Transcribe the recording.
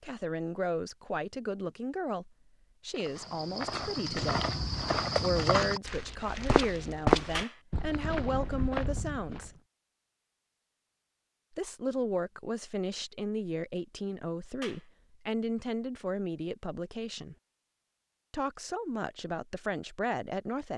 Catherine grows quite a good-looking girl. She is almost pretty today," were words which caught her ears now and then, and how welcome were the sounds. This little work was finished in the year 1803, and intended for immediate publication. "Talk so much about the French bread at North